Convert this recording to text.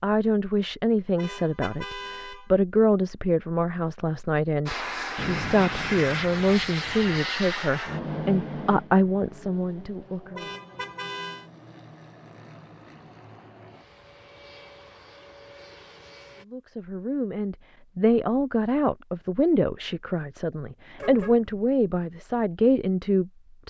I don't wish anything said about it, but a girl disappeared from our house last night, and she stopped here, her emotions seeming to choke her, and I want someone to look her up. The looks of her room, and they all got out of the window, she cried suddenly, and went away by the side gate into